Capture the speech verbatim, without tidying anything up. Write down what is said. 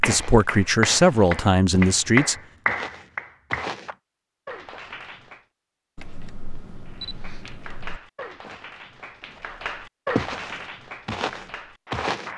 this poor creature several times in the streets.